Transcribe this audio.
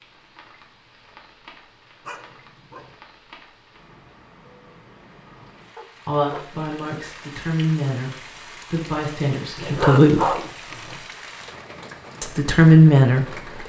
By Mark's determined manner, the bystanders can colluded.